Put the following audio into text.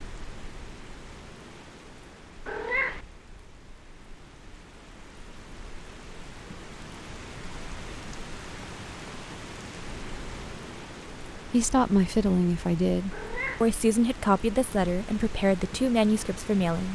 He stopped my fiddling if I did. Where Susan had copied this letter and prepared the 2 manuscripts for mailing.